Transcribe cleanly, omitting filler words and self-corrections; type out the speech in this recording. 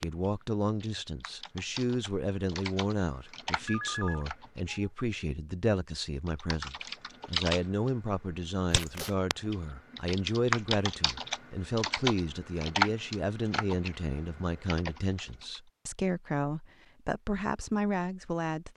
She had walked a long distance. Her shoes were evidently worn out, her feet sore, and she appreciated the delicacy of my presence. As I had no improper design with regard to her, I enjoyed her gratitude and felt pleased at the idea she evidently entertained of my kind attentions. Scarecrow, but perhaps my rags will add to